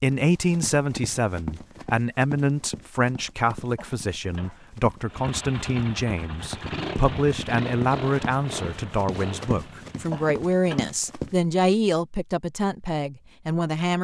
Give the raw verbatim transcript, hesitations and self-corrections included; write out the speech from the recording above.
In eighteen seventy-seven, an eminent French Catholic physician, Doctor Constantine James, published an elaborate answer to Darwin's book. From great weariness, then Jael picked up a tent peg, and with a hammer